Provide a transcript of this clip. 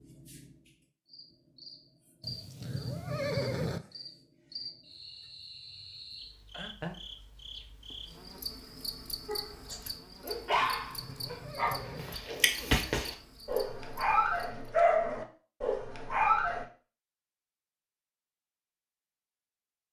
(no speech)